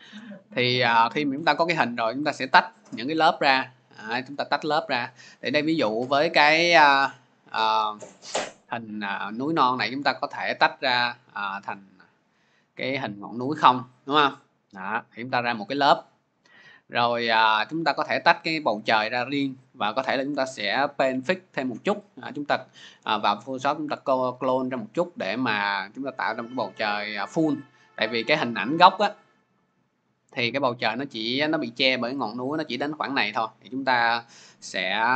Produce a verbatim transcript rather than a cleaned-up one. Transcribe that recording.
Thì, à, khi mà chúng ta có cái hình rồi chúng ta sẽ tách những cái lớp ra, à, chúng ta tách lớp ra. Để đây ví dụ với cái à, à, hình à, núi non này chúng ta có thể tách ra à, thành cái hình ngọn núi không, đúng không? Đó, thì chúng ta ra một cái lớp. Rồi à, chúng ta có thể tách cái bầu trời ra riêng, và có thể là chúng ta sẽ pen fix thêm một chút. À, chúng ta à, vào Photoshop chúng ta clone ra một chút để mà chúng ta tạo ra một cái bầu trời à, full. Tại vì cái hình ảnh gốc á thì cái bầu trời nó chỉ nó bị che bởi ngọn núi, nó chỉ đến khoảng này thôi. Thì chúng ta sẽ